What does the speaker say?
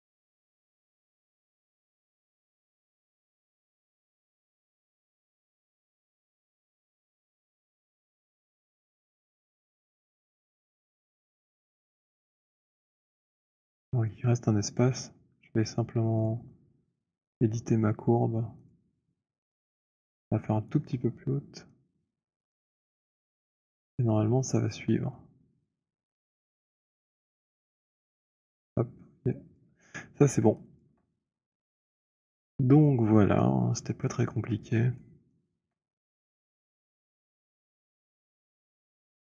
Donc il reste un espace, je vais simplement éditer ma courbe, la faire un tout petit peu plus haute, et normalement ça va suivre. Hop, ça c'est bon. Donc voilà, c'était pas très compliqué.